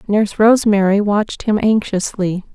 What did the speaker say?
Nurse Rosemary watched him anxiously.